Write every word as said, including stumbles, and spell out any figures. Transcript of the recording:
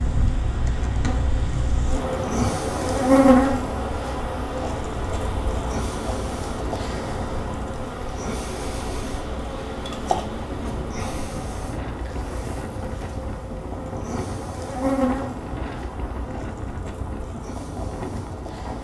(no speech)